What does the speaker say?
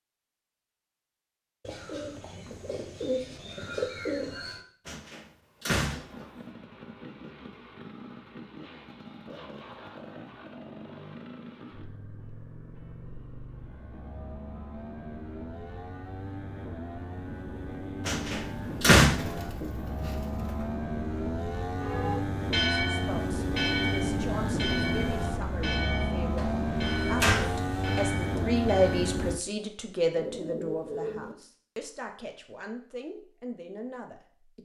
Ladies proceeded together to the door of the house. First I catch one thing and then another.